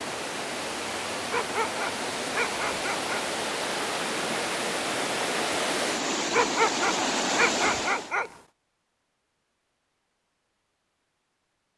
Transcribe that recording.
(no speech)